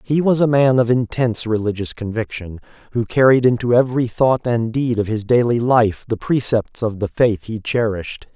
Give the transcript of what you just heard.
He was a man of intense religious conviction, who carried into every thought and deed of his daily life the precepts of the faith he cherished.